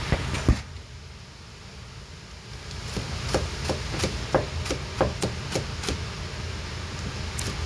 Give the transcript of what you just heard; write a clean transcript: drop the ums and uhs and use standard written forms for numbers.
(no speech)